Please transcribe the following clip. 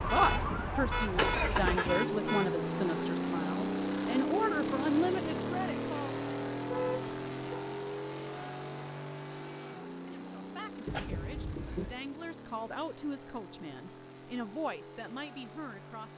But, pursued Danglars with one of his sinister smiles, an order for unlimited credit calls. Himself back in his carriage, Danglars called out to his coachman, in a voice that might be heard across